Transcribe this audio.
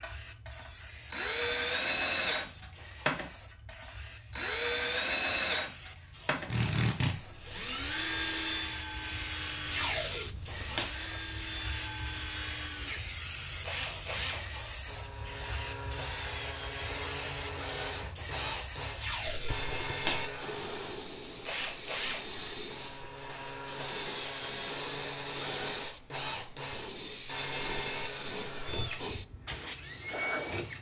(no speech)